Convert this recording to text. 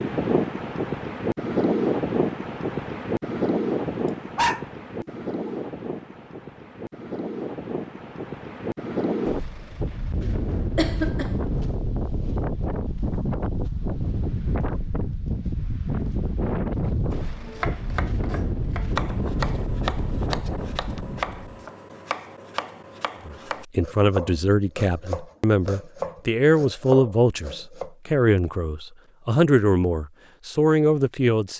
In front of a deserted cabin, remember, the air was full of vultures, carrion crows, 100 or more, soaring over the fields